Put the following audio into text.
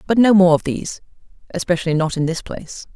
But no more of these, especially not in this place.